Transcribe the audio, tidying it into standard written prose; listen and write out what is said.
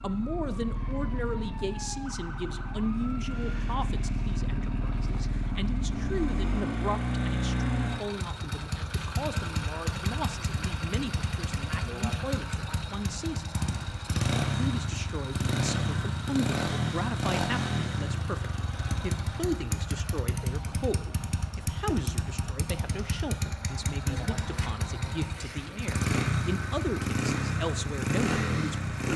A more than ordinarily gay season gives unusual profits to these enterprises, and it is true that an abrupt and extreme falling off in demand could cause them large losses and leave many workers lacking employment for one season. Food is destroyed, they suffer from hunger and gratify appetite, that's perfect. If clothing is destroyed, they are cold. If houses are destroyed, they have no shelter, hence may be looked upon as a gift to the air. In other cases, elsewhere noted, foods